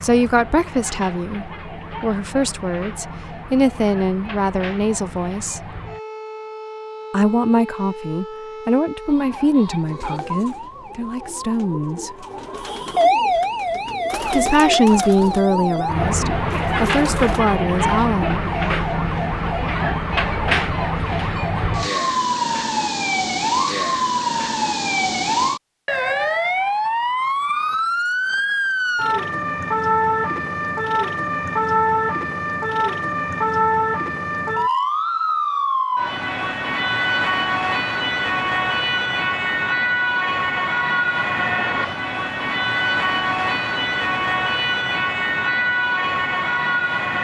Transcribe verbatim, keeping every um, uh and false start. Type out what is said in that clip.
"So you got breakfast, have you?" were her first words, in a thin and rather nasal voice. "I want my coffee. I don't want to put my feet into my pocket. They're like stones." His passions being thoroughly aroused, a thirst for blood was all in him.